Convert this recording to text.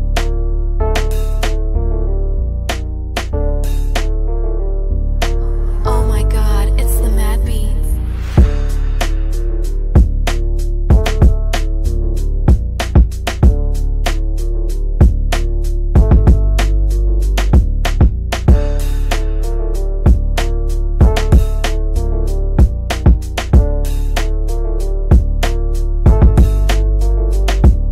(no speech)